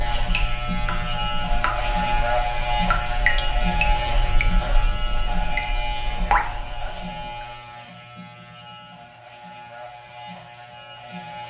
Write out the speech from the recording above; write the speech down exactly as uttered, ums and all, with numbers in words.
(no speech)